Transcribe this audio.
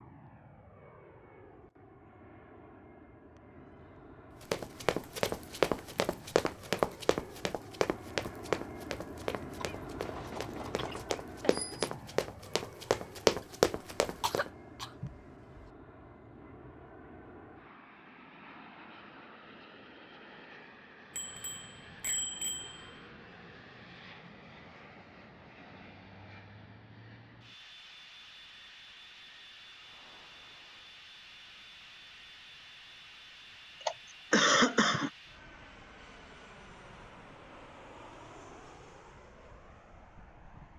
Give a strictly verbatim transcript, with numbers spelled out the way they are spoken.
(no speech)